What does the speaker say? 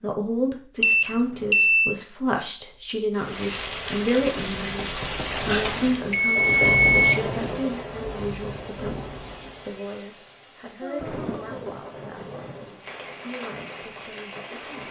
The old Viscountess was flushed, she did not read, and very angry, and I think uncomfortable, but she affected her usual supremacy. The lawyer had heard from Markwell that New Orleans was going to return.